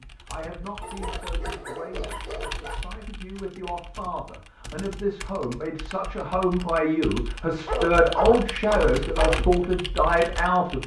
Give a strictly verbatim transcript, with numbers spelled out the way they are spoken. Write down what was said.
I have not seen so away decided you with your father, and of this home, made such a home by you, has stirred old shadows that I thought had died out of